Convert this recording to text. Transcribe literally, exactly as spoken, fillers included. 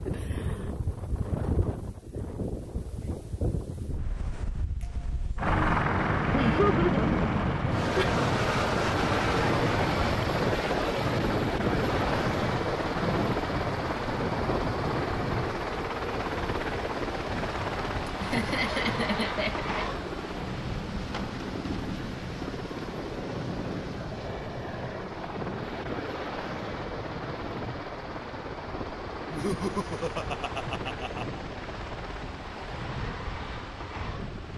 Ha ha ha ha ha!